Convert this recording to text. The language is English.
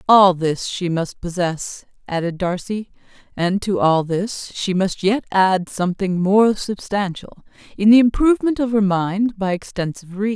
All this she must possess," added Darcy, "and to all this she must yet add something more substantial, in the improvement of her mind by extensive reading.